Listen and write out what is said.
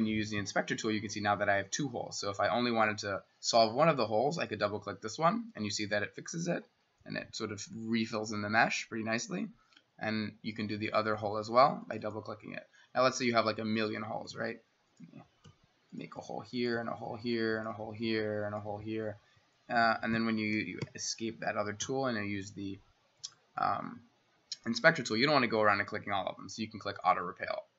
When you use the inspector tool, you can see now that I have 2 holes. So if I only wanted to solve one of the holes, I could double click this one, and you see that it fixes it, and it sort of refills in the mesh pretty nicely. And you can do the other hole as well by double clicking it. Now let's say you have like 1,000,000 holes, right? Make a hole here, and a hole here, and a hole here, and a hole here. And then when you escape that other tool and you use the inspector tool, you don't want to go around and clicking all of them. So you can click auto repel